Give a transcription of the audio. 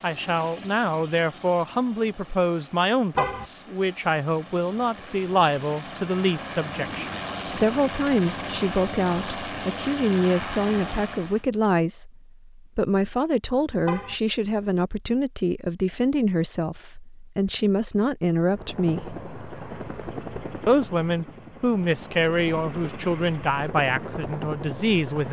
I shall now therefore humbly propose my own thoughts, which I hope will not be liable to the least objection. Several times she broke out, accusing me of telling a pack of wicked lies, but my father told her she should have an opportunity of defending herself, and she must not interrupt me. Those women who miscarry or whose children die by accident or disease within